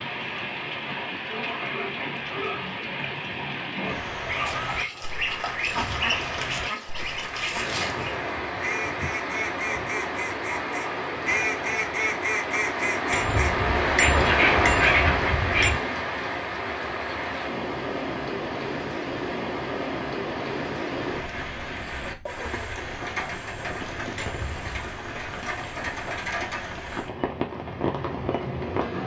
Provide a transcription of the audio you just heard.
(no speech)